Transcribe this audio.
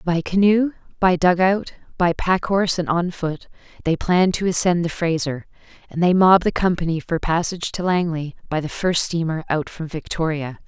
By canoe, by dugout, by pack-horse and on foot, they planned to ascend the Fraser, and they mobbed the company for passage to Langley by the first steamer out from Victoria.